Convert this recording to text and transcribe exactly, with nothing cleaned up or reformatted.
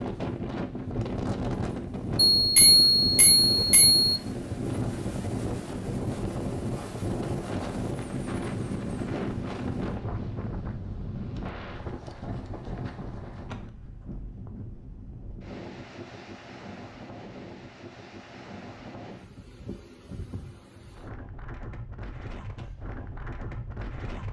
(no speech)